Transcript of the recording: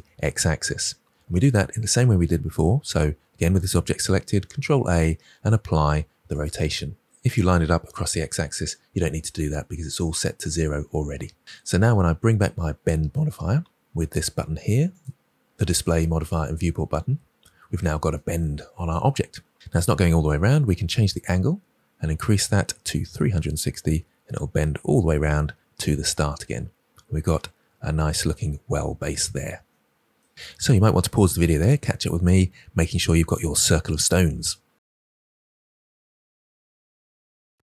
x-axis. We do that in the same way we did before. So again, with this object selected, Control A and apply the rotation. If you line it up across the x-axis, you don't need to do that because it's all set to 0 already. So now when I bring back my bend modifier with this button here, the display modifier and viewport button, we've now got a bend on our object. Now it's not going all the way around. We can change the angle and increase that to 360 and it'll bend all the way around to the start again. We've got a nice looking well base there. So you might want to pause the video there, catch up with me, making sure you've got your circle of stones.